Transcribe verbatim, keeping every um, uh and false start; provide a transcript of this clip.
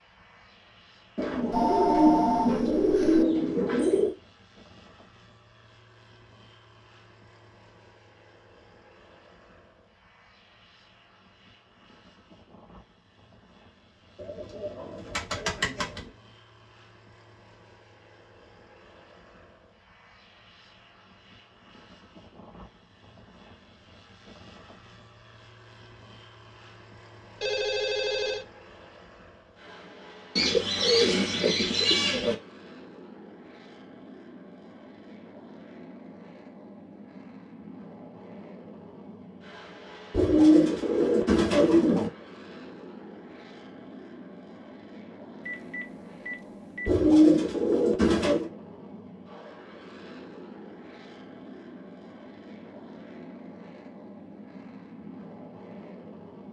(no speech)